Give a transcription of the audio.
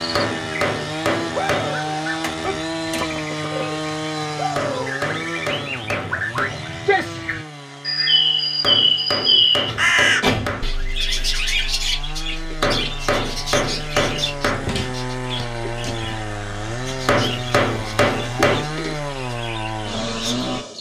(no speech)